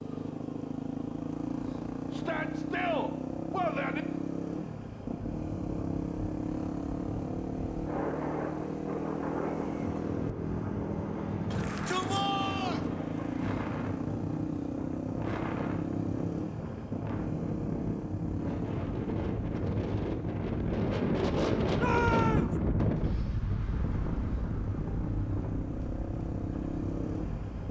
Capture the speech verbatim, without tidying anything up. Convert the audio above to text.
Stand still! Well then... Two more!